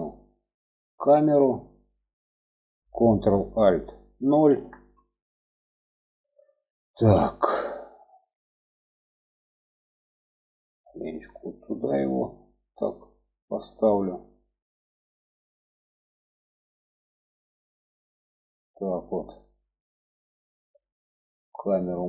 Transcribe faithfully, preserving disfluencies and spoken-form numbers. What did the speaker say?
камеру, контрол альт ноль. Так. Ленечку вот туда его так поставлю. Так вот. Камеру